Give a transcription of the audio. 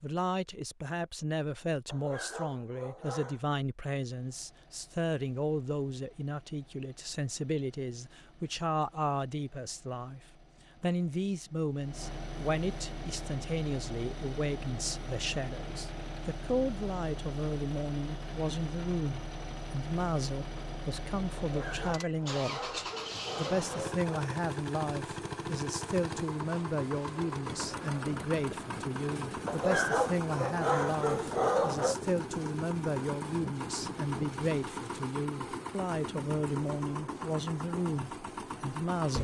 The light is perhaps never felt more strongly as a divine presence, stirring all those inarticulate sensibilities which are our deepest life, than in these moments when it instantaneously awakens the shadows. The cold light of early morning was in the room, and Maso was come for the travelling walk. The best thing I have in life is still to remember your goodness and be grateful to you. The best thing I have in life is still to remember your goodness and be grateful to you. The light of early morning was in the room, and Maso